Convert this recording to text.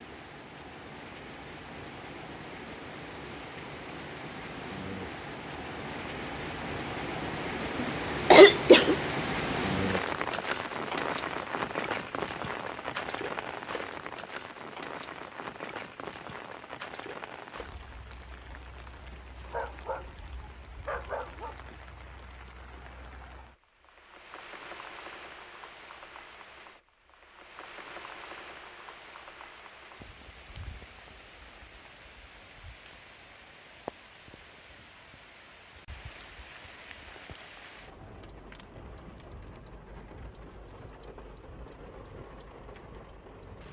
(no speech)